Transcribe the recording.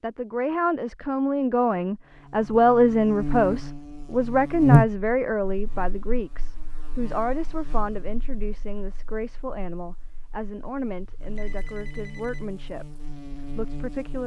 That the greyhound is comely in going, as well as in repose, was recognized very early by the Greeks, whose artists were fond of introducing this graceful animal as an ornament in their decorative workmanship. Looks particularly